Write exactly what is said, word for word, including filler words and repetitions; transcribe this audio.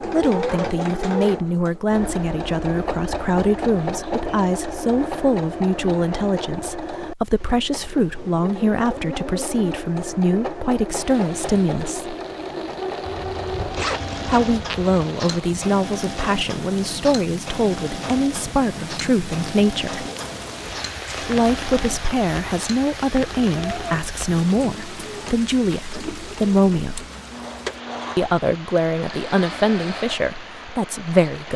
Little think the youth and maiden who are glancing at each other across crowded rooms with eyes so full of mutual intelligence, of the precious fruit long hereafter to proceed from this new, quite external stimulus. How we glow over these novels of passion when the story is told with any spark of truth and nature. Life with this pair has no other aim, asks no more, than Juliet, than Romeo. The other glaring at the unoffending Fisher. That's very good.